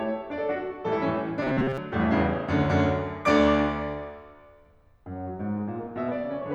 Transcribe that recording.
(no speech)